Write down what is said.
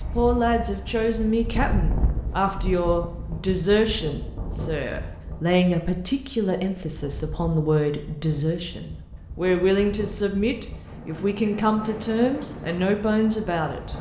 Poor lads have chosen me captain, after your desertion, sir," laying a particular emphasis upon the word desertion. "We're willing to submit, if we can come to terms, and no bones about it.